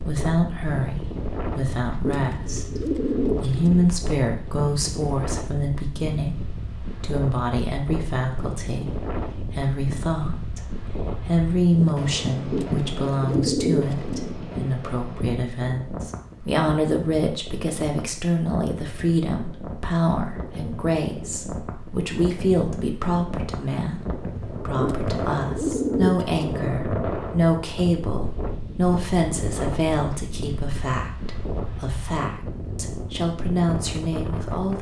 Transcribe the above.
Without hurry, without rest, the human spirit goes forth from the beginning to embody every faculty, every thought, every emotion which belongs to it in appropriate events. We honor the rich because they have externally the freedom, power, and grace which we feel to be proper to man, proper to us. No anchor, no cable, no offenses avail to keep a fact. A fact shall pronounce your name with all